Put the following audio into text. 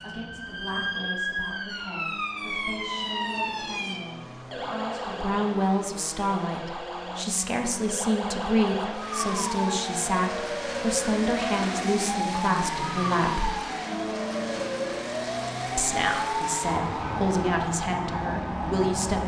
Against the black lace about her head, her face shone like a candle. Her eyes were brown wells of starlight. She scarcely seemed to breathe, so still she sat, her slender hands loosely clasped in her lap. "Now," he said, holding out his hand to her, "will you step